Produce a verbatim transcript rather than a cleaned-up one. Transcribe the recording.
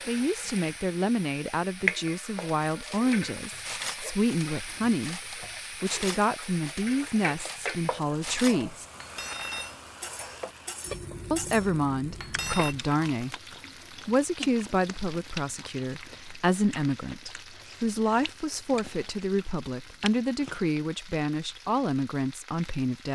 They used to make their lemonade out of the juice of wild oranges, sweetened with honey, which they got from the bees' nests in hollow trees. Charles Evrémonde, called Darnay, was accused by the public prosecutor as an emigrant, whose life was forfeit to the Republic under the decree which banished all emigrants on pain of death.